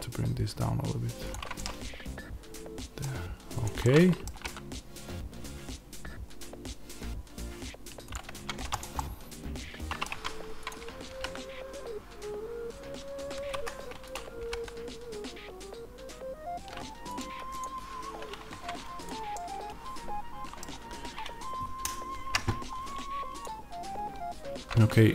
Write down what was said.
to bring this down a little bit. There. Okay. Okay,